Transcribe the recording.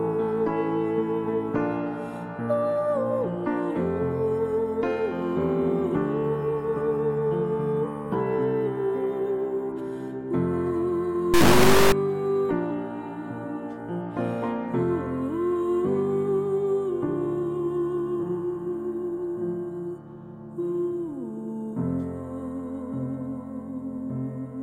(no speech)